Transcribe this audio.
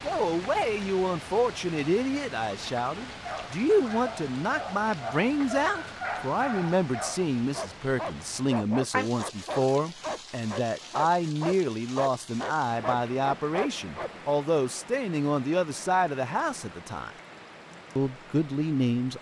Go away, you unfortunate idiot, I shouted. Do you want to knock my brains out? For I remembered seeing Mrs. Perkins sling a missile once before, and that I nearly lost an eye by the operation, although standing on the other side of the house at the time. Goodly names